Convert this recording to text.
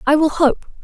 I will hope.